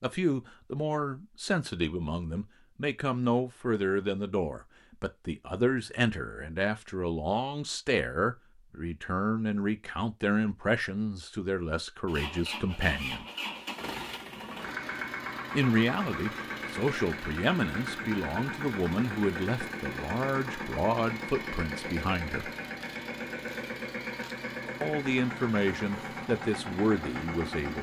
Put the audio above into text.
A few, the more sensitive among them, may come no further than the door, but the others enter, and after a long stare return and recount their impressions to their less courageous companion. In reality, social preeminence belonged to the woman who had left the large, broad footprints behind her. All the information that this worthy was able